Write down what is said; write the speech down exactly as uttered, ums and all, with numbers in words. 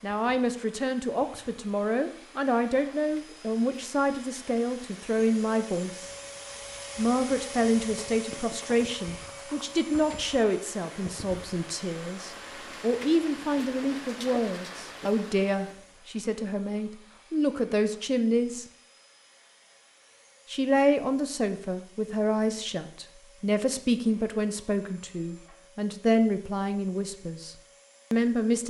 Now I must return to Oxford tomorrow, and I don't know on which side of the scale to throw in my voice." Margaret fell into a state of prostration, which did not show itself in sobs and tears, or even find the relief of words. "Oh dear," she said to her maid, "look at those chimneys." She lay on the sofa with her eyes shut, never speaking but when spoken to, and then replying in whispers. "Remember Mister